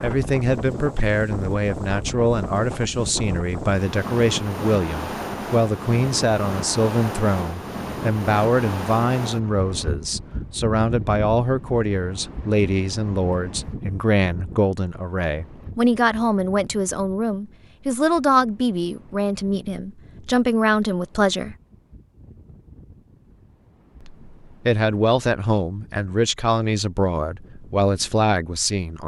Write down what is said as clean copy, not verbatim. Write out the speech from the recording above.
Everything had been prepared in the way of natural and artificial scenery by the decoration of William, while the Queen sat on a sylvan throne, embowered in vines and roses, surrounded by all her courtiers, ladies, and lords in grand golden array. When he got home and went to his own room, his little dog Bibi ran to meet him, jumping round him with pleasure. It had wealth at home and rich colonies abroad, while its flag was seen